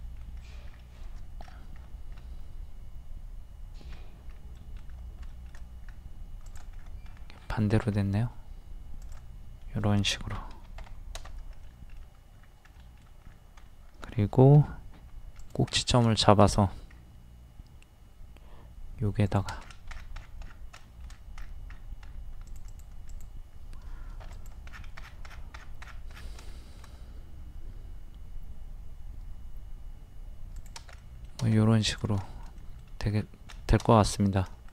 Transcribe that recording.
반대로 됐네요. 이런 식으로. 그리고 꼭지점을 잡아서 여기에다가 뭐 이런 식으로 될 것 같습니다.